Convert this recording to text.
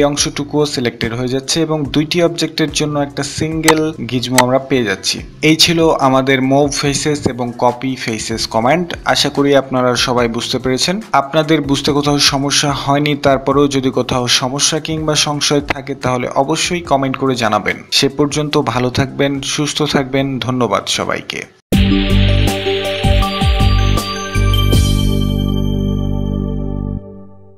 এই অংশটুকুও সিলেক্টেড হয়ে যাচ্ছে এবং দুইটি অবজেক্টের জন্য একটা সিঙ্গেল গিজমো আমরা পেয়ে যাচ্ছি। এই ছিল আমাদের মুভ ফেসেস এবং কপি ফেসেস কমান্ড। আশা করি আপনারা সবাই বুঝতে পেরেছেন। আপনাদের বুঝতে কোথাও সমস্যা হয়নি, তারপরেও যদি কোথাও সমস্যা কিংবা সংশয় থাকে তাহলে অবশ্যই কমেন্ট করে জানাবেন। সে পর্যন্ত ভালো থাকবেন, সুস্থ থাকবেন। ধন্যবাদ সবাইকে।